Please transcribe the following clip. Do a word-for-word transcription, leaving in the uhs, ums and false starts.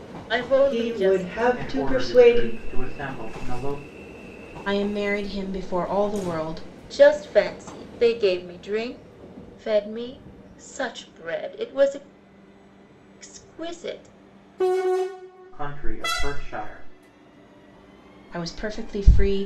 He would have to persuade you. I married him before all the world. Just fancy, they gave me drink, fed me, such bread, it was exquisite. Country of Perthshire. I was perfectly free